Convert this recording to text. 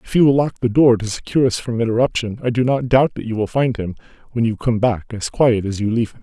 If you will lock the door to secure us from interruption, I do not doubt that you will find him, when you come back, as quiet as you leave him.